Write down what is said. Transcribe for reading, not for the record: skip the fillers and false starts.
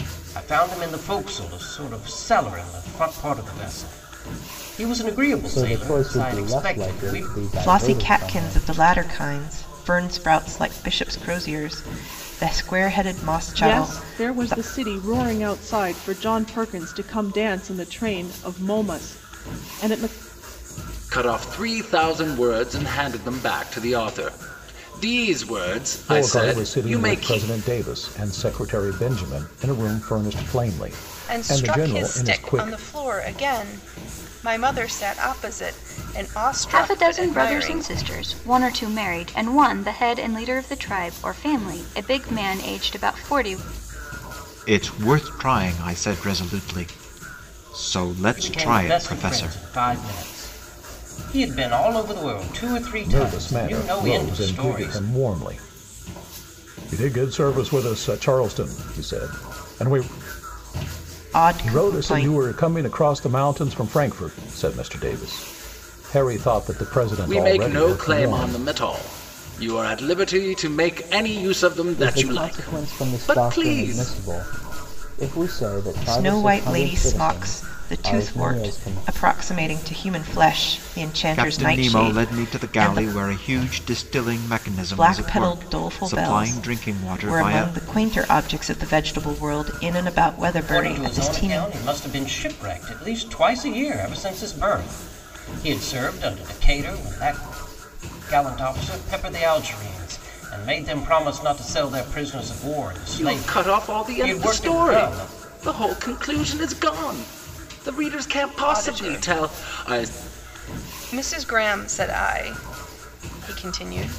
I found him in the forecastle, a sort of cellar in the front part of the vessel. He was an agreeable sailor, as I had expected. Flossy catkins of the latter kinds, fern sprouts like bishop's croziers, the square-headed moss chattel. Yes, there was the city roaring outside for John Perkins to come dance in the train of Momus, and it cut off 3,000 words and handed them back to the author. These words, I said, was sitting with President Davis and Secretary Benjamin in a room furnished plainly, and struck the general his stick on the floor again. My mother sat opposite, and awestruck. 6 brothers and sisters, 1 or 2 married, and 1 the head and leader of the tribe or family, a big man aged about 40. It's worth trying, I said resolutely. So let's try it, Professor. 5 minutes. He had been all over the world 2 or 3 times. Knew no end of stories. Him warmly. "You did good service with us at Charleston," he said, "and we." He wrote us that you were coming across the mountains from Frankfurt," said Mr. Davis. Harry thought that the president already... We make no claim on them at all. You are at liberty to make any use of them that you like. But please... If we say that snow-white lady smocks, the toothwort, approximating to human flesh, the enchanter's nightshade, Captain Nemo led me to the galley where a huge distilling mechanism was at work, doleful supplying bells drinking water were among the quainter objects of the vegetable world in and about Weatherbury at this team. He must have been shipwrecked at least twice a year ever since his birth. He had served under Decatur when that gallant officer peppered the Algerines and made them promise not to sell their prisoners of war into slavery. You've cut off all the end of the story. The whole conclusion is gone. The readers can't possibly tell. Mrs. Graham, said I, he continued,